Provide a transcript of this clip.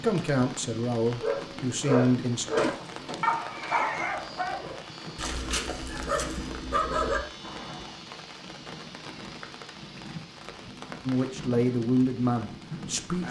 "Come, Count," said Raoul, who seemed in... which lay the wounded man. "Speak